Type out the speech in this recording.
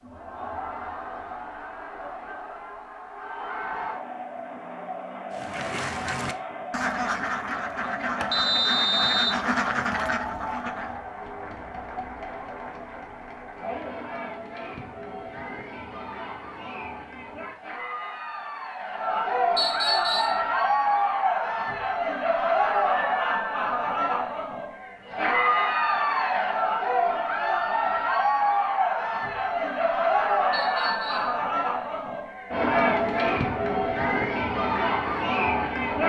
(no speech)